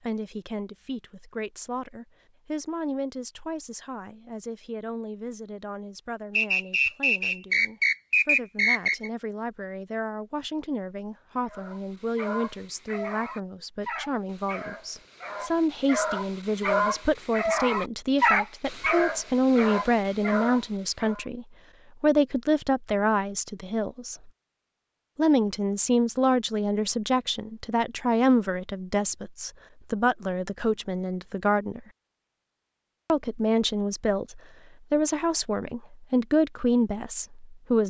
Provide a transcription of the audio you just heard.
and if he can defeat with great slaughter, his monument is twice as high as if he had only visited on his brother man a plain undoing. Further than that, in every library there are Washington Irving, Hawthorne, and William Winter's 3 lachrymose but charming volumes. Some hasty individual has put forth a statement to the effect that poets can only be bred in a mountainous country, where they could lift up their eyes to the hills. Leamington seems largely under subjection to that triumvirate of despots, the butler, the coachman, and the gardener. When Charlcote Mansion was built, there was a housewarming, and good Queen Bess, who was